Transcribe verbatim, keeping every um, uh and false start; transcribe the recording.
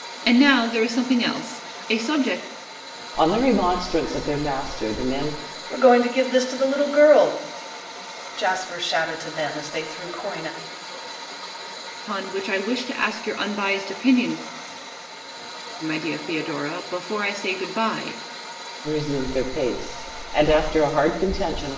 And now there was something else, a subject. On the remonstrance of their master, the men were going to give this to the little girl. Jasper shouted to them as they threw coin at me. On which I wish to ask your unbiased opinion, my dear Theodora, before I say goodbye. Resumed their pace, and after a hard contention,